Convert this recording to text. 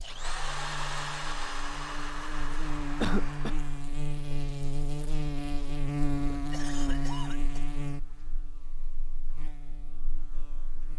(no speech)